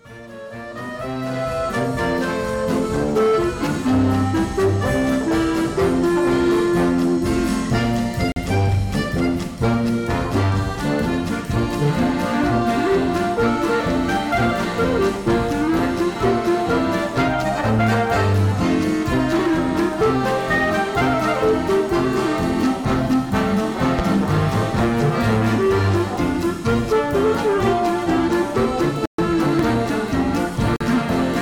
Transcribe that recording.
(no speech)